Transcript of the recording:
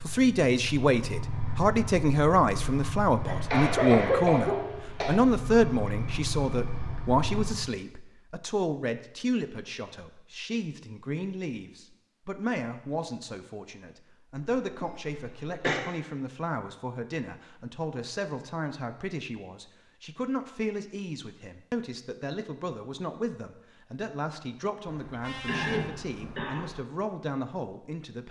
For 3 days she waited, hardly taking her eyes from the flower pot in its warm corner, and on the 3rd morning she saw that, while she was asleep, a tall red tulip had shot up, sheathed in green leaves. But Maya wasn't so fortunate, and though the cockchafer collected honey from the flowers for her dinner and told her several times how pretty she was, she could not feel at ease with him. She noticed that their little brother was not with them, and at last he dropped on the ground from sheer fatigue and must have rolled down the hole into the